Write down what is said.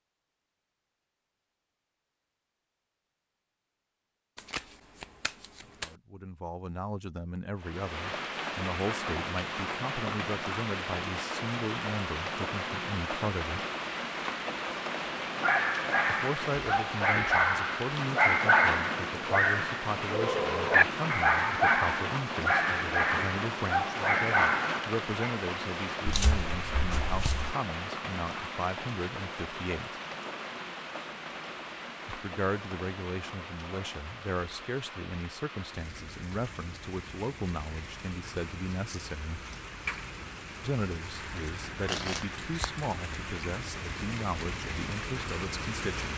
Would involve a knowledge of them in every other, and the whole state might be competently represented by a single member different from any part of it. The foresight of the convention has accordingly taken care that the progress of population may be accompanied with the proper increase of the representative branch of the government. The representatives of these 8 millions in the House of Commons amount to 558. With regard to the regulation of the militia, there are scarcely any circumstances in reference to which local knowledge can be said to be necessary. Representatives is that it would be too small to possess a due knowledge of the interest of its constituents.